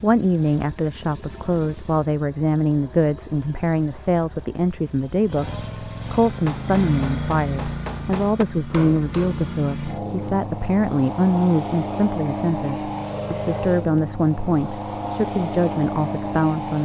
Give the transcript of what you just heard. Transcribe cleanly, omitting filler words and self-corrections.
One evening after the shop was closed, while they were examining the goods and comparing the sales with the entries in the daybook, Coulson suddenly inquired. As all this was being revealed to Philip, he sat apparently unmoved and simply attentive. Disturbed on this one point, shook his judgment off its balance on